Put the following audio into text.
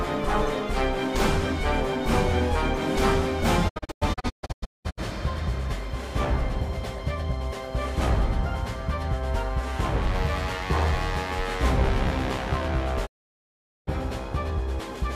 (no speech)